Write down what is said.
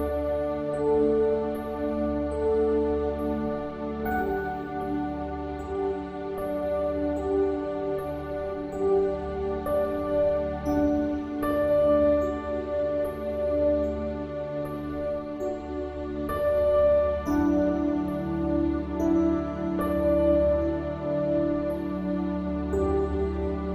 (no speech)